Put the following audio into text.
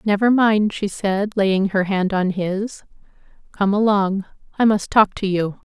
"Never mind," she said, laying her hand on his. "Come along. I must talk to you."